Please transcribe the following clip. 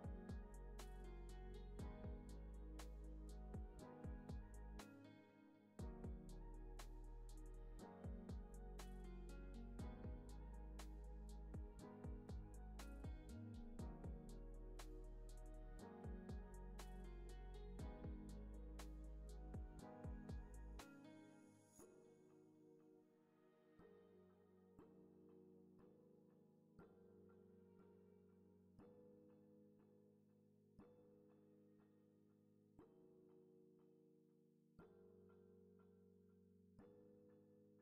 (no speech)